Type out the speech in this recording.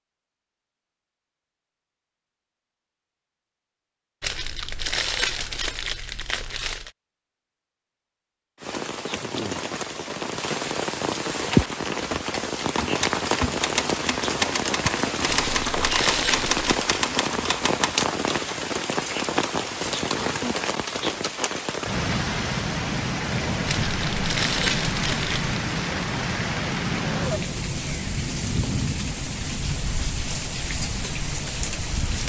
(no speech)